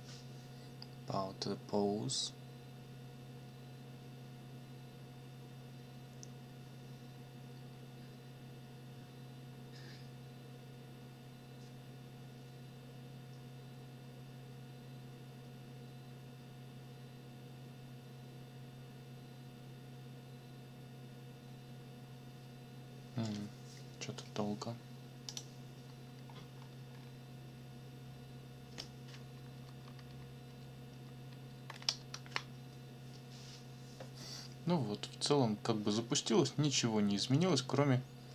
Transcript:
Bow to the pose. Что-то долго. Ну вот, в целом как бы запустилось, ничего не изменилось, кроме